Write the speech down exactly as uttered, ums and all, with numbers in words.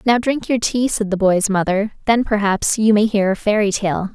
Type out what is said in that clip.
"Now drink your tea," said the boy's mother, "then perhaps you may hear a fairy tale."